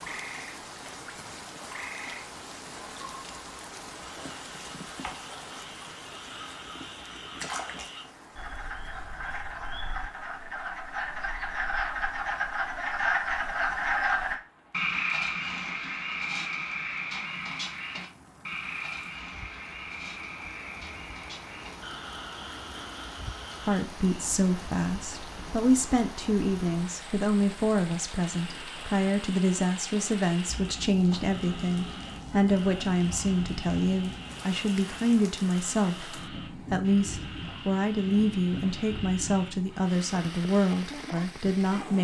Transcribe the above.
Heart beats so fast, but we spent 2 evenings with only 4 of us present prior to the disastrous events which changed everything, and of which I am soon to tell you. I should be kinder to myself. At least, were I to leave you and take myself to the other side of the world, where I did not make